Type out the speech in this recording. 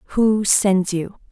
Who sends you?